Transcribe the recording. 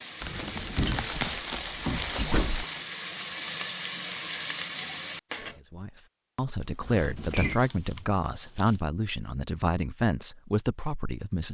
His wife also declared that the fragment of gauze found by Lucian on the dividing fence was the property of Mrs.